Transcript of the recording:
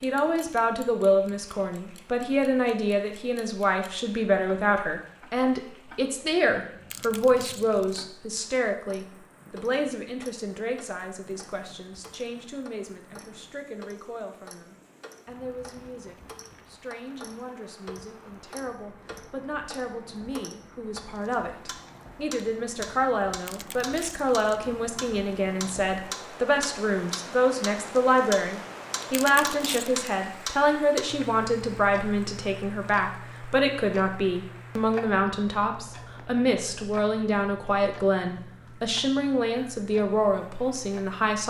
He'd always bowed to the will of Miss Corny, but he had an idea that he and his wife should be better without her. And it's there! Her voice rose hysterically. The blaze of interest in Drake's eyes at these questions changed to amazement at her stricken recoil from them. And there was music, strange and wondrous music, and terrible, but not terrible to me, who was part of it. Neither did Mr. Carlyle know, but Miss Carlyle came whisking in again and said, "The best rooms, those next to the library." He laughed and shook his head, telling her that she wanted to bribe him into taking her back, but it could not be. Among the mountain tops, a mist whirling down a quiet glen, a shimmering lance of the aurora pulsing in the high